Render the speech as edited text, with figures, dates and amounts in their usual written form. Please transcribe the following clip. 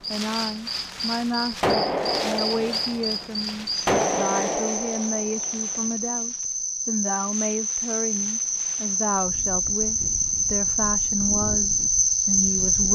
And I, my master, may await the ear from me, that I through him may issue from a doubt. Then thou mayest hurry me, as thou shalt wish. Their fashion was, and he was